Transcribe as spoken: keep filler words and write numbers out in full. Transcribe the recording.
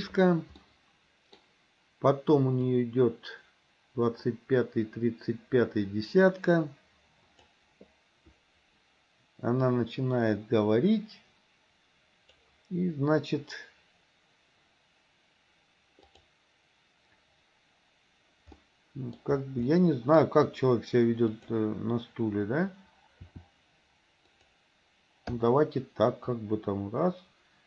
низко. Потом у нее идет двадцать пятый, тридцать пятый, десятка. Она начинает говорить. И значит... Ну, как бы, я не знаю, как человек себя ведет э, на стуле, да? Ну, давайте так, как бы там раз.